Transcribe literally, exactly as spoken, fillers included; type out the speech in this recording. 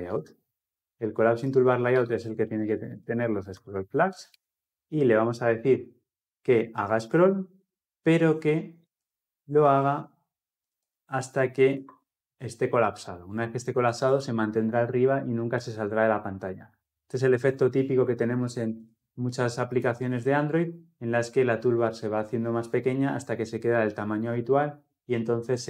layout. El collapsing toolbar layout es el que tiene que tener los scroll flags y le vamos a decir que haga scroll, pero que lo haga hasta que esté colapsado. Una vez que esté colapsado se mantendrá arriba y nunca se saldrá de la pantalla. Este es el efecto típico que tenemos en muchas aplicaciones de Android en las que la toolbar se va haciendo más pequeña hasta que se queda del tamaño habitual y entonces se